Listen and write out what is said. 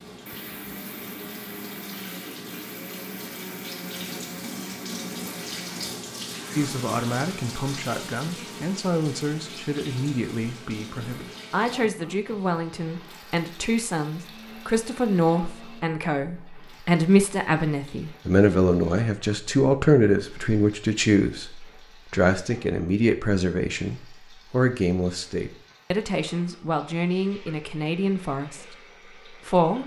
Use of automatic and pump shotguns and silencers should immediately be prohibited. I chose the Duke of Wellington and 2 sons, Christopher North and Co., and Mr. Abernethy. The men of Illinois have just 2 alternatives between which to choose: drastic and immediate preservation, or a gameless state. Meditations while journeying in a Canadian forest. 4.